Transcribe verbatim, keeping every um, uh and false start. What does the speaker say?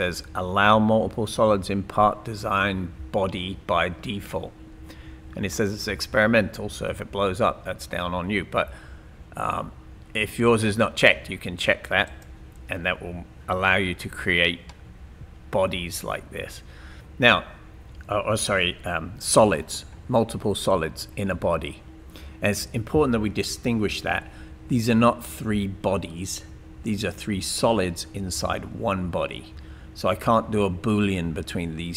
says allow multiple solids in part design body by default, and it says it's experimental, so if it blows up, that's down on you. But um, if yours is not checked, you can check that, and that will allow you to create bodies like this. Now, oh, oh sorry, um, solids, multiple solids in a body. And it's important that we distinguish that. These are not three bodies. These are three solids inside one body. So I can't do a Boolean between these